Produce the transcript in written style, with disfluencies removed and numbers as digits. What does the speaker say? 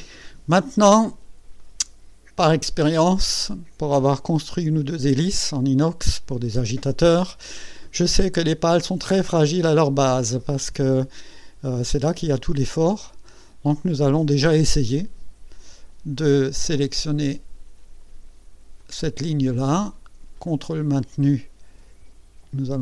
Maintenant, par expérience, pour avoir construit 1 ou 2 hélices en inox pour des agitateurs, je sais que les pales sont très fragiles à leur base parce que c'est là qu'il y a tout l'effort. Donc nous allons déjà essayer de sélectionner cette ligne-là, contrôle maintenu. Nous allons